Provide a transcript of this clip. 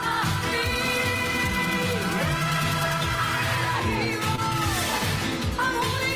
(no speech)